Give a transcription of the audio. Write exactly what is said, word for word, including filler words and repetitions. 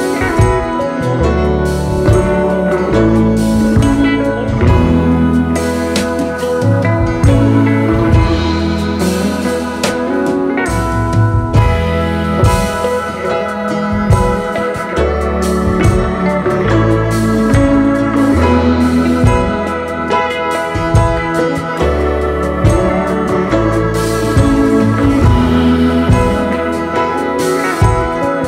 (no speech)